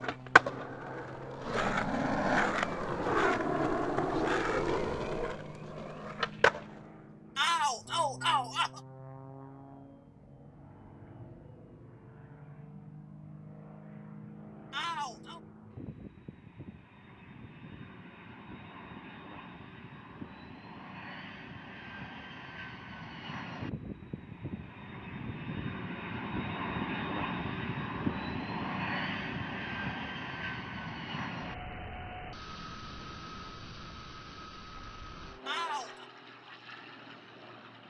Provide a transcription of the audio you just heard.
(no speech)